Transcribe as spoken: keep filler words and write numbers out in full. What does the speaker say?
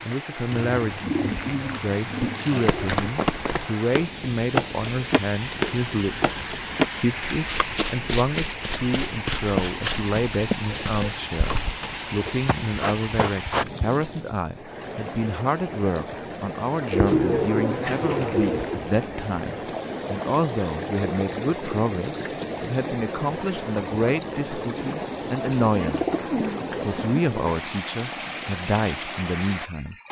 and with the familiarity and easy grace peculiar to him, he raised the maid of honor's hand to his lips, kissed it, and swung it to and fro as he lay back in his arm chair, looking in another direction. Harris and I had been hard at work on our journal during several weeks at that time, and although we had made good progress, it had been accomplished under great difficulty and annoyance, for three of our teachers had died in the meantime.